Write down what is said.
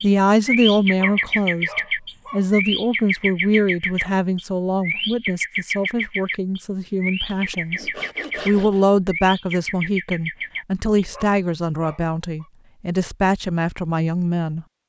The eyes of the old man were closed, as though the organs were wearied with having so long witnessed the selfish workings of the human passions. "We will load the back of this Mohican until he staggers under our bounty, and dispatch him after my young men."